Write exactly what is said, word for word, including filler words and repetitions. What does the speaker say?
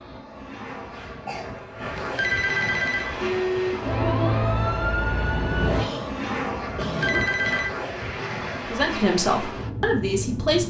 presented himself. One of these he placed